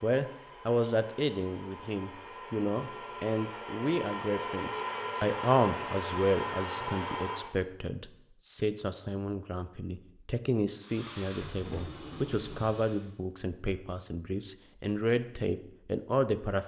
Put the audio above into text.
Well, I was at Eden with him, and we are great friends. I am, as well as can be expected, said Sir Simon grumpily, taking his seat near the table, which was covered with books and papers and briefs and red tape and all the paraphernalia